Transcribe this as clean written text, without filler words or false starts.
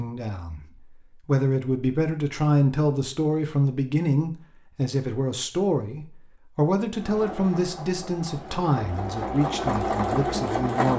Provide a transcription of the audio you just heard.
down, whether it would be better to try and tell the story from the beginning as if it were a story, or whether to tell it from this distance of time as it reached me from the lips of Leonora.